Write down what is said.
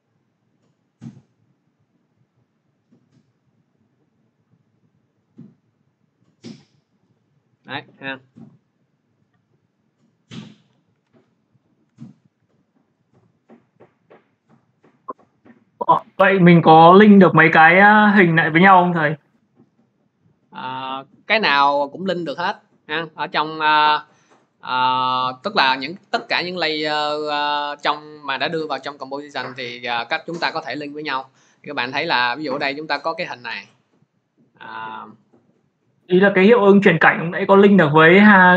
Đấy ha. Vậy mình có link được mấy cái hình lại với nhau không thầy? Cái nào cũng link được hết ha. Ở trong tức là tất cả những layer trong mà đã đưa vào trong composition thì các chúng ta có thể link với nhau. Thì các bạn thấy là ví dụ ở đây chúng ta có cái hình này. Ý là cái hiệu ứng chuyển cảnh cũng nãy có link được với